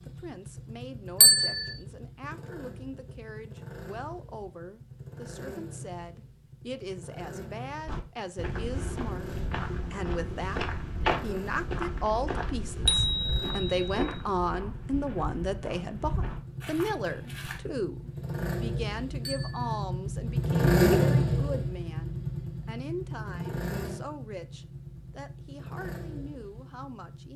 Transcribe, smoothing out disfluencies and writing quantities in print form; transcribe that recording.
The prince made no objections, and after looking the carriage well over, the servant said, "It is as bad as it is smart." And with that, he knocked it all to pieces, and they went on in the one that they had bought. The miller, too, began to give alms and became a very good man, and in time so rich that he hardly knew how much he